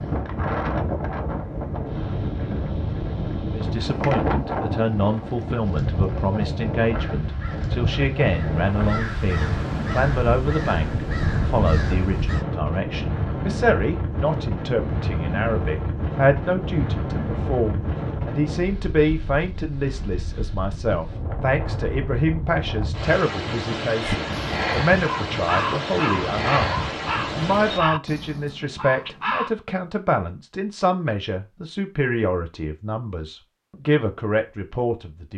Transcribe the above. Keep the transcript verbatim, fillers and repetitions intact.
There's disappointment at her non-fulfillment of a promised engagement, till she again ran along the field, clambered over the bank, and followed the original direction. Mysseri, not interpreting in Arabic, had no duty to perform, and he seemed to be faint and listless as myself. Thanks to Ibrahim Pasha's terrible visitation, the men of the tribe were wholly unarmed, and my advantage in this respect might have counterbalanced in some measure the superiority of numbers. Give a correct report of the